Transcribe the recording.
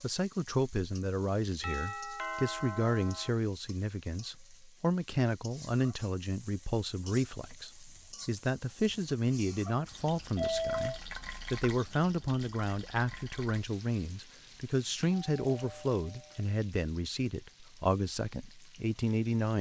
The cyclotropism that arises here, disregarding serial significance, or mechanical, unintelligent, repulsive reflex, is that the fishes of India did not fall from the sky, that they were found upon the ground after torrential rains, because streams had overflowed and had then receded. August 2nd, 1889.